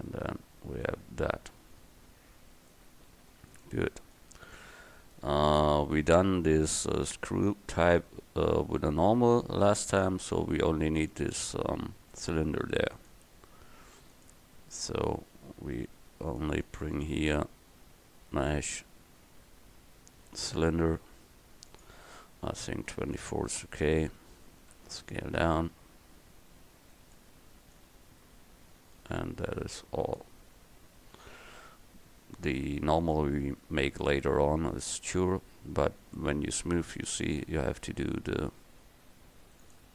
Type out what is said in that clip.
and then we have that. Good. We done this screw type with a normal last time, so we only need this cylinder there. So we only bring here mesh cylinder. I think 24 is okay. Scale down, and that is all. The normal we make later on is sure, but when you smooth, you see you have to do the